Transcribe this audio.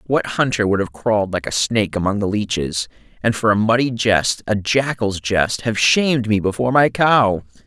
What hunter would have crawled like a snake among the leeches, and for a muddy jest, a jackal's jest, have shamed me before my cow?